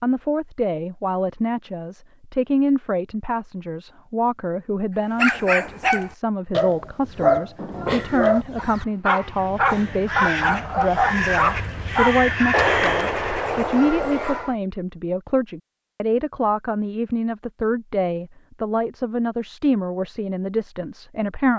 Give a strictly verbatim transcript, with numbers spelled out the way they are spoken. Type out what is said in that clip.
On the fourth day, while at Natchez, taking in freight and passengers, Walker, who had been on shore to see some of his old customers, returned, accompanied by a tall, thin-faced man, dressed in black, with a white neckcloth, which immediately proclaimed him to be a clergyman. At eight o'clock on the evening of the third day, the lights of another steamer were seen in the distance, and apparently